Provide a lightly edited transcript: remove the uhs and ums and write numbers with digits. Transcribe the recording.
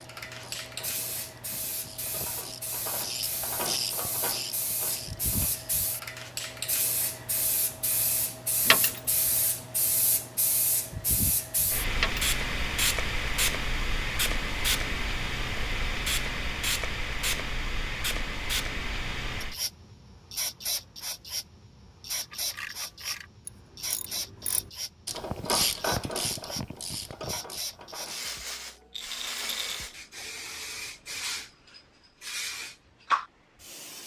(no speech)